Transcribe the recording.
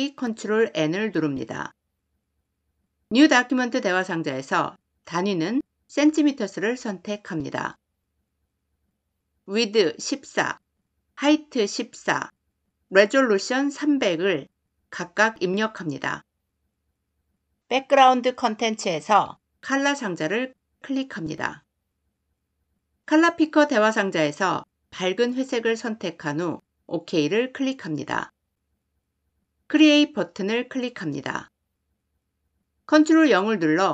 Ctrl N을 누릅니다. New Document 대화 상자에서 단위는 cm를 선택합니다. Width 14, Height 14, Resolution 300을 각각 입력합니다. Background Content에서 컬러 상자를 클릭합니다. 컬러 피커 대화 상자에서 밝은 회색을 선택한 후 OK를 클릭합니다. Create 버튼을 클릭합니다. Ctrl 0을 눌러